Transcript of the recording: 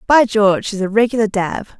By George, she's a regular Dev.